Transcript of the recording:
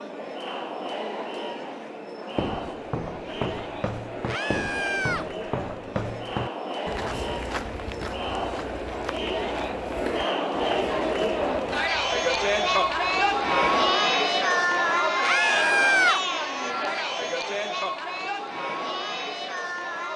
(no speech)